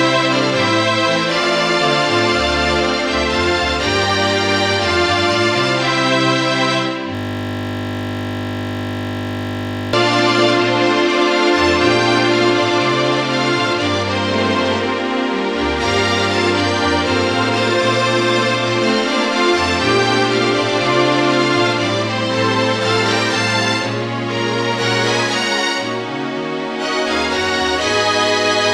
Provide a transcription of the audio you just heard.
(no speech)